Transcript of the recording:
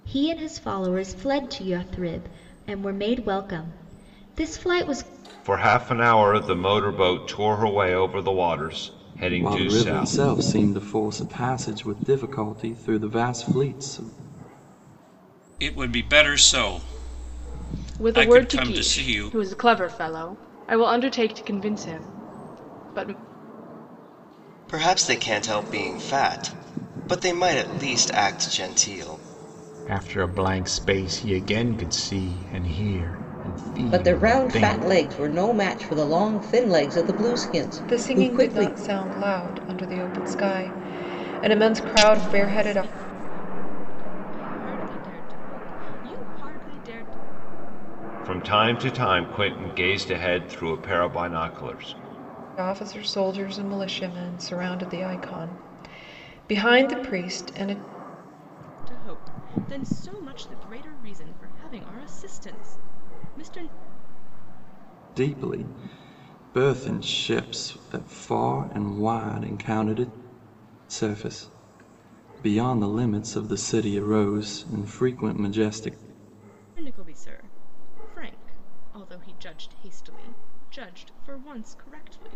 He and his followers fled to Yathrib and were made welcome. This flight was... For half an hour, the motorboat tore her way over the waters, heading due south. While the river itself seemed to force a passage with difficulty through the vast fleets. It would be better so. With a word to Guiche, who is a clever fellow, I will undertake to convince him. But... Perhaps they can't help being fat, but they might at least act genteel. After a blank space, he again could see and hear and feel. But their round, fat legs were no match for the long, thin legs of the Blueskins. The singing did not sound loud under the open sky. An immense crowd of bareheaded... From time to time, Quentin gazed ahead through a pair of binoculars. Officers, soldiers, and militiamen surrounded the icon. Behind the priest and a... To hope, then so much the greater reason for having our assistance. Mr. Deeply, berthened ships that far and wide encountered its surface. Beyond the limits of the city arose in frequent majestic... Nickleby, sir. Frank, although he judged hastily, judged for once correctly.